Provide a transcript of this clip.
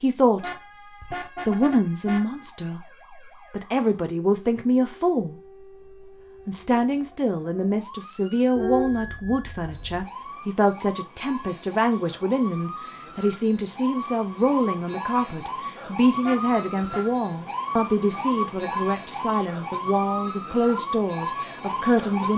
He thought, "The woman's a monster, but everybody will think me a fool." And standing still in the midst of severe walnut wood furniture, he felt such a tempest of anguish within him that he seemed to see himself rolling on the carpet, beating his head against the wall. Not be deceived by the correct silence of walls, of closed doors, of curtained windows.